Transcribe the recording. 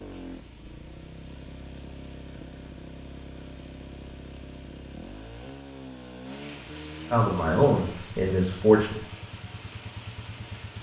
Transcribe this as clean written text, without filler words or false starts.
Found my own in this fortune.